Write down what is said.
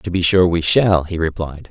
"To be sure we shall," he replied.